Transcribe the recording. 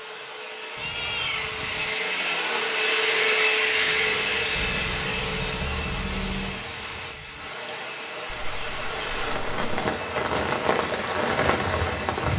(no speech)